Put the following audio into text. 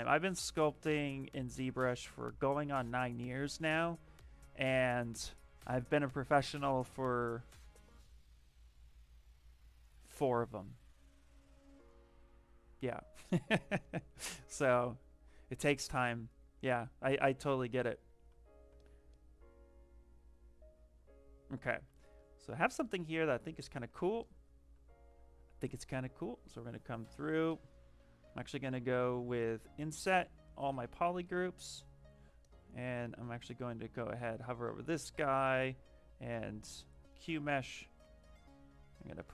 I've been sculpting in ZBrush for going on 9 years now, and I've been a professional for 4 of them. Yeah. So it takes time. Yeah, I totally get it. Okay, so I have something here that I think is kind of cool. So we're going to come through. I'm actually going to go with inset all my poly groups, and I'm actually going to go ahead, hover over this guy, and QMesh. I'm going to